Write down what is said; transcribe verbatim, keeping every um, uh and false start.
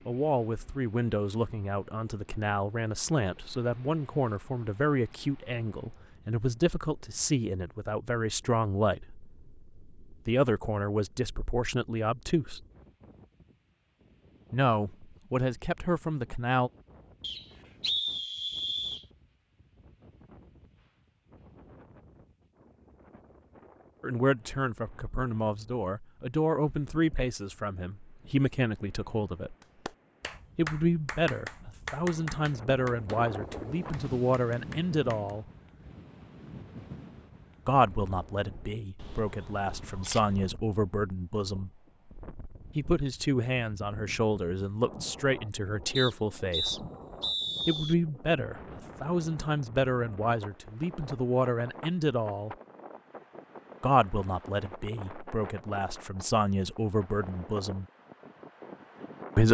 A wall with three windows looking out onto the canal ran aslant, so that one corner formed a very acute angle, and it was difficult to see in it without very strong light. The other corner was disproportionately obtuse. No, what has kept her from the canal and where to turn from Kapernaumov's door, a door opened three paces from him. He mechanically took hold of it. It would be better, a thousand times better and wiser, to leap into the water and end it all. God will not let it be, broke at last from Sonia's overburdened bosom. He put his two hands on her shoulders and looked straight into her tearful face. It would be better, a thousand times better and wiser, to leap into the water and end it all. God will not let it be, broke at last from Sonia's overburdened bosom.